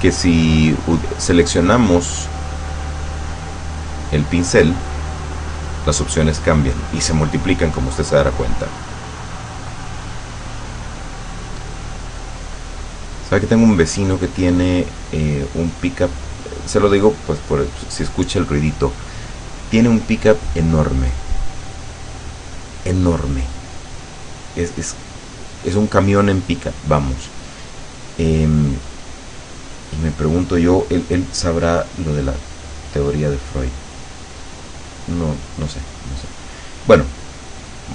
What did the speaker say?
que si seleccionamos el pincel, las opciones cambian y se multiplican, como usted se dará cuenta. Sabe que tengo un vecino que tiene un pickup, se lo digo pues por si escucha el ruidito. Tiene un pickup enorme, enorme. Es un camión en pickup, vamos. Y me pregunto yo, él sabrá lo de la teoría de Freud. No sé. Bueno,